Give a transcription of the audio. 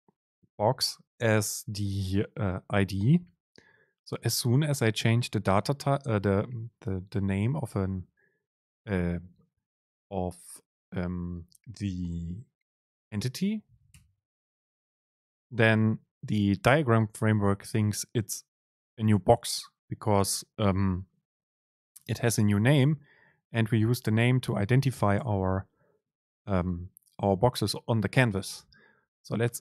box as the ID. So as soon as I change the data type, the name of the entity, then the diagram framework thinks it's a new box because it has a new name, and we use the name to identify our boxes on the canvas. So let's